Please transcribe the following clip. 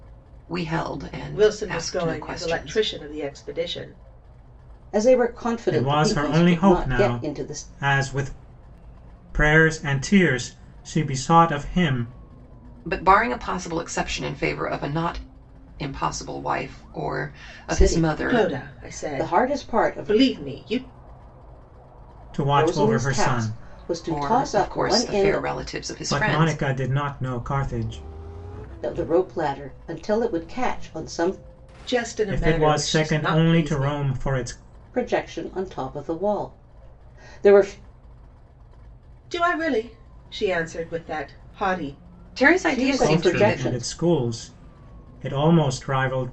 we held and Wilson was going as electrician of the expedition. As they were confident it was her only hope now, as with prayers and tears she besought of him. But barring a possible exception in favor of a not impossible wife, or of his mother... Clodagh, I said, the hardest part of... Believe me, you... To watch over her son. Was to toss up, of course, the fair relatives of his friends. But Monica did not know Carthage. Of the rope ladder, until it would catch on some... Just in a manner... If it was second only to Rome for its... projection on top of the wall. There were... Do I really? She answered with that haughty... Terry's idea seemed to be that at schools, it almost rivaled